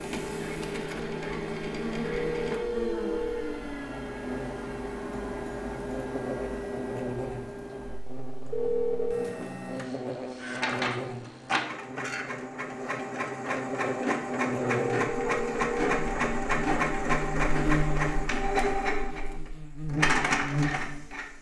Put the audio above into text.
(no speech)